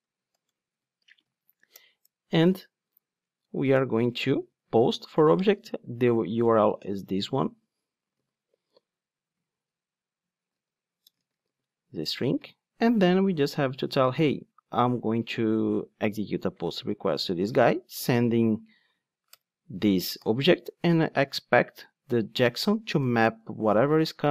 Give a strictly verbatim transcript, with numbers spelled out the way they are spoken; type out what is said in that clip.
And we are going to post for object. The U R L is this one, the string, and then we just have to tell, hey, I'm going to execute a post request to this guy, sending this object, and expect the Jackson to map whatever is coming